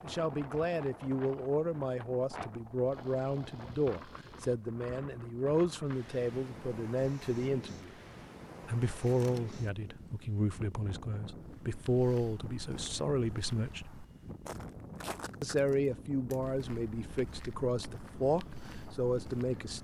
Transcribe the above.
shall be glad if you will order my horse to be brought round to the door, said the man, and he rose from the table to put an end to the interview. And before all, he added, looking ruefully upon his clothes, before all, to be so sorrily besmirched. Necessary, a few bars may be fixed across the fork, so as to make a